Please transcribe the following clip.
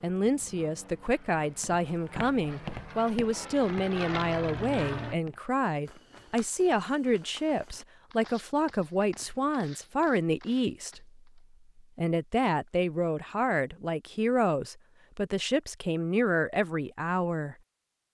and Lynceus the quick-eyed saw him coming while he was still many a mile away, and cried, "I see 100 ships, like a flock of white swans, far in the east." And at that they rowed hard, like heroes, but the ships came nearer every hour.